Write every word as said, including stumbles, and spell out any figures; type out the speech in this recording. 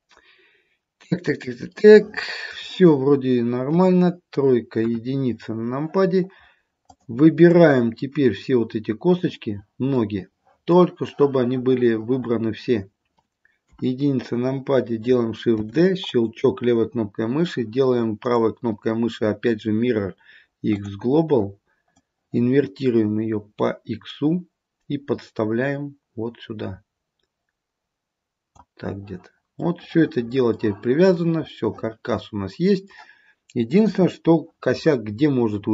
Так, так, так, так, так. Все вроде нормально. Тройка, единица на нампаде. Выбираем теперь все вот эти косточки, ноги. Только чтобы они были выбраны все. Единица на нампаде, делаем Shift-D, щелчок левой кнопкой мыши. Делаем правой кнопкой мыши опять же Mirror X Global. Инвертируем ее по X и подставляем вот сюда. Так где-то. Вот все это дело теперь привязано. Все, каркас у нас есть. Единственное, что косяк где может